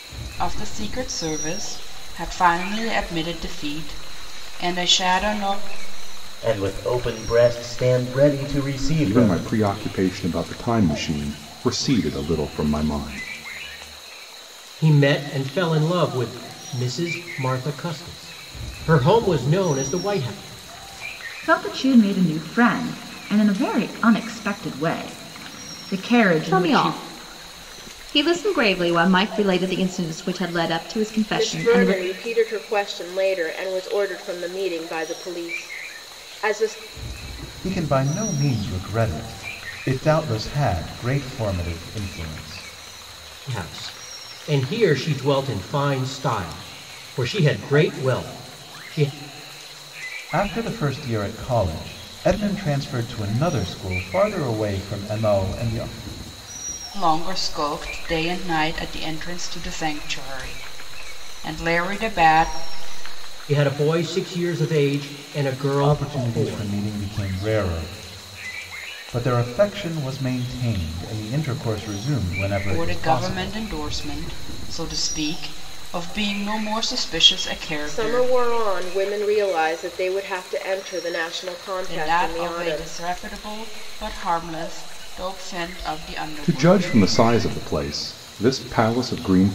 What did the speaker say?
of the Secret Service had finally admitted defeat, and a shadow and with open breast stand ready to receive Even them. My preoccupation about the time machine receded a little from my mind. He met and fell in love with Mrs. Martha Custis. Her home was known as the White House. Felt that she had made a new friend, and in a very unexpected way. The carriage in which He listened gravely while Mike related the incidents which had led up to his confession. Miss Vernon repeated her question later and was ordered from the meeting by the police. He can by no means regret it. It doubtless had great formative influence. House. And here she dwelt in fine style, for she had great wealth. After the first year at college, Edmund transferred to another school farther away from MO and the longer skulked day and night at the entrance to the sanctuary. And Larry the Bat. He had a boy 6 years of age and a girl of 4. Opportunities for meeting became rarer, but their affection was maintained and the intercourse resumed whenever it was possible. Or the government endorsement, so to speak, of being no more suspicious a character. Summer wore on, women realized that they would have to enter the national contest in the autumn. A disreputable but harmless dope scent of the underworld. To judge from the size of the place, this palace of green